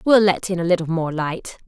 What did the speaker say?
We'll let in a little more light.